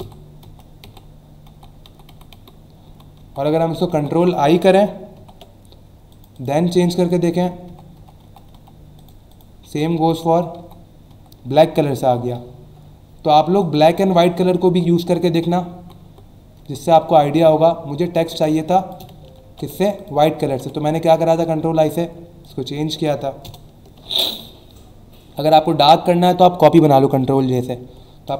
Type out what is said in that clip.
और अगर हम इसको कंट्रोल आई करें देन चेंज करके देखें, same goes for black colour से आ गया। तो आप लोग ब्लैक एंड वाइट कलर को भी यूज़ करके देखना, जिससे आपको आइडिया होगा। मुझे टेक्स्ट चाहिए था किससे, वाइट कलर से, तो मैंने क्या करा था, कंट्रोल आई से इसको चेंज किया था। अगर आपको डार्क करना है तो आप कॉपी बना लो कंट्रोल जे से, तो आप